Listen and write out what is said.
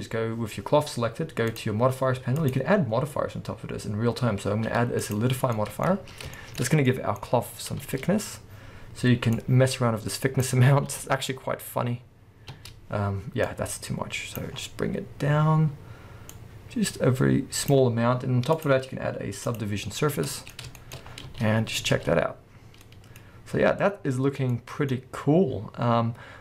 Just go with your cloth selected, go to your modifiers panel. You can add modifiers on top of this in real time. So I'm going to add a solidify modifier. That's going to give our cloth some thickness. So you can mess around with this thickness amount. It's actually quite funny. Yeah, that's too much. So just bring it down, just a very small amount. And on top of that, you can add a subdivision surface and just check that out. So yeah, that is looking pretty cool.